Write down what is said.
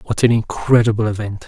What an incredible event.